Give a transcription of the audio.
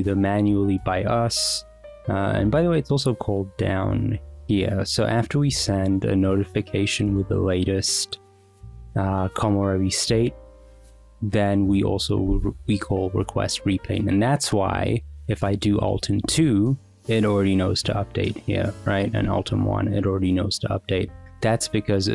either manually by us. And by the way, it's also called down here. So after we send a notification with the latest Komorebi state, then we call request replay. And that's why if I do Altin 2, it already knows to update here, right? And Altin 1, it already knows to update. That's because